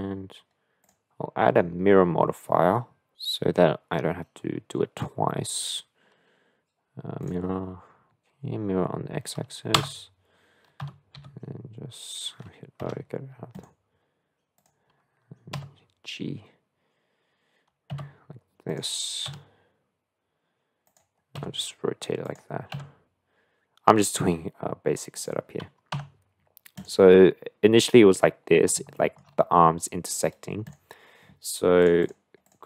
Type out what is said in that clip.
And I'll add a mirror modifier so that I don't have to do it twice. Mirror on the x-axis, and just hit get it out. G like this. I'll just rotate it like that. I'm just doing a basic setup here. So initially it was like this, like the arms intersecting. So